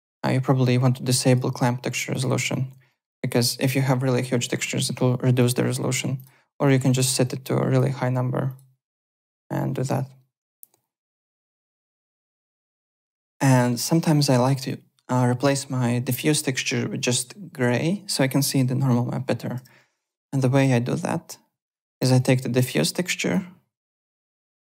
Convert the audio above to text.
you probably want to disable clamp texture resolution, because if you have really huge textures, it will reduce the resolution. Or you can just set it to a really high number and do that. And sometimes I like to replace my diffuse texture with just gray, so I can see the normal map better. And the way I do that is I take the diffuse texture